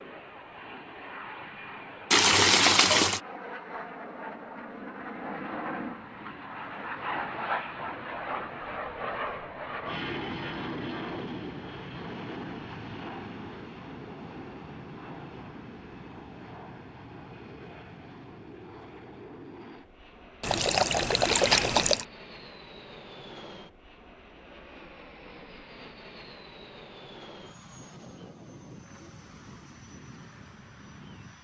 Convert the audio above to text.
(no speech)